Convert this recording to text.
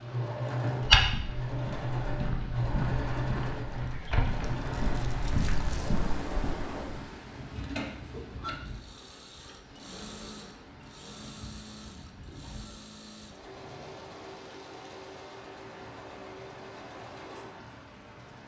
(no speech)